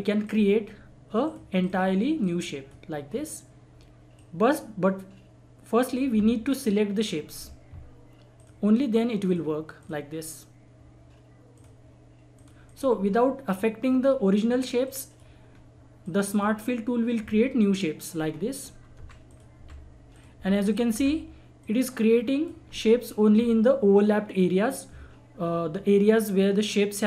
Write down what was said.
we can create a entirely new shape like this. But firstly we need to select the shapes. Only then it will work like this. So without affecting the original shapes, the Smart Fill tool will create new shapes like this. And as you can see, it is creating shapes only in the overlapped areas, the areas where the shapes